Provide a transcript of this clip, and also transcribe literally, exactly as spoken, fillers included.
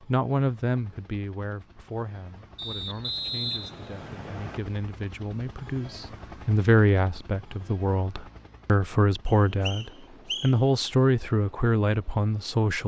Not one of them could be aware beforehand what enormous changes the death of any given individual may produce in the very aspect of the world. For his poor dad, and the whole story threw a queer light upon the social